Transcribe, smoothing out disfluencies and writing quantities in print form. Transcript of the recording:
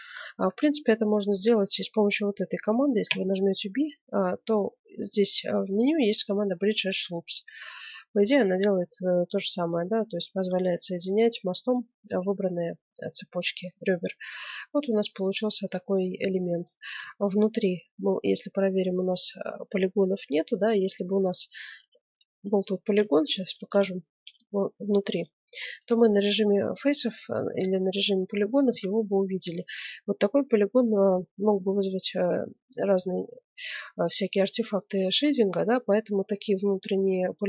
В принципе, это можно сделать и с помощью вот этой команды. Если вы нажмете B, то здесь в меню есть команда Bridge Hash Loops. По идее, она делает то же самое, да, то есть позволяет соединять мостом выбранные цепочки ребер. Вот у нас получился такой элемент. Внутри, если проверим, у нас полигонов нету, да, если бы у нас был тут полигон, сейчас покажу внутри, то мы на режиме фейсов или на режиме полигонов его бы увидели. Вот такой полигон мог бы вызвать разные всякие артефакты шейдинга, да, поэтому такие внутренние